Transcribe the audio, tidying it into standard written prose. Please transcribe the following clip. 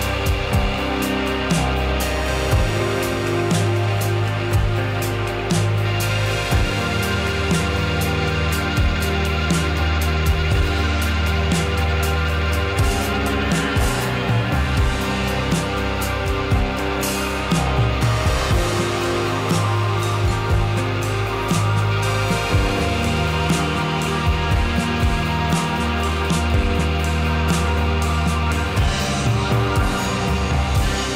(no speech)